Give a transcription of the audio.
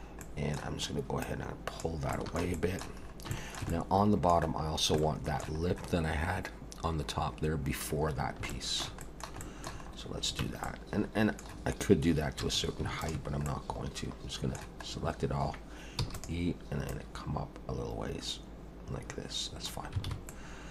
And I'm just going to go ahead and pull that away a bit. Now on the bottom, I also want that lip that I had on the top there before that piece. So let's do that. And I could do that to a certain height, but I'm not going to. I'm just going to select it all, E, and then come up a little ways like this. That's fine.